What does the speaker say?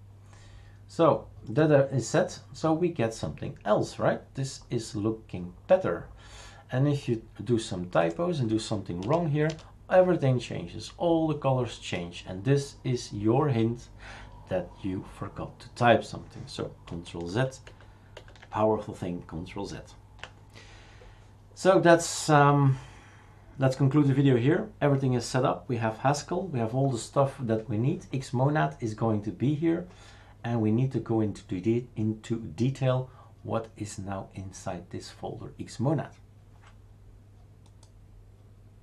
So that is set, so we get something else, right? This is looking better. And if you do some typos and do something wrong here, everything changes, all the colors change, and this is your hint that you forgot to type something. So Ctrl Z, powerful thing, Ctrl Z. So let's conclude the video here. Everything is set up. We have Haskell, we have all the stuff that we need. Xmonad is going to be here, and we need to go into detail what is now inside this folder Xmonad.